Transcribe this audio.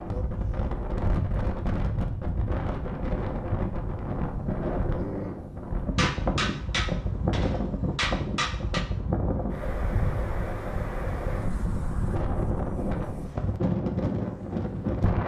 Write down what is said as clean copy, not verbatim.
(no speech)